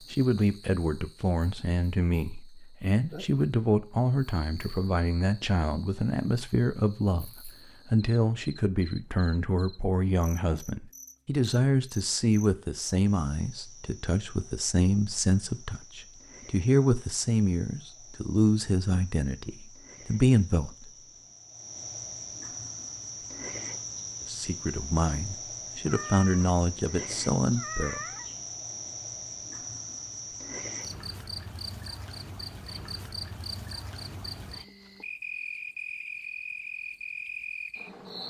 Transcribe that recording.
She would leave Edward to Florence and to me, and she would devote all her time to providing that child with an atmosphere of love until she could be returned to her poor young husband. He desires to see with the same eyes, to touch with the same sense of touch, to hear with the same ears, to lose his identity, to be enveloped. A secret of mine, I should have found her knowledge of it so unbearable.